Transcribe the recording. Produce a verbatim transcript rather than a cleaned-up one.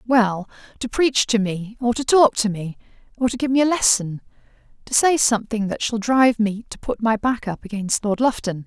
Well, to preach to me, or to talk to me, or to give me a lesson, to say something that shall drive me to put my back up against Lord Lufton.